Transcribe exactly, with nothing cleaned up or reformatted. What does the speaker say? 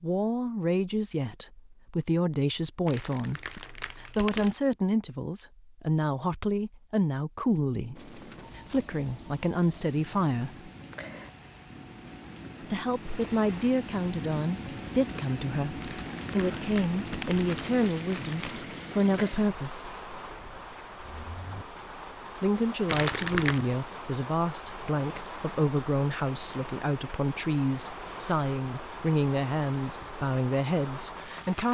War rages yet with the audacious Boythorn, though at uncertain intervals, and now hotly and now coolly, flickering like an unsteady fire. The help that my dear counted on did come to her, though it came, in the eternal wisdom, for another purpose. Lincolnshire life to Volumnia is a vast blank of overgrown house looking out upon trees, sighing, wringing their hands, bowing their heads, and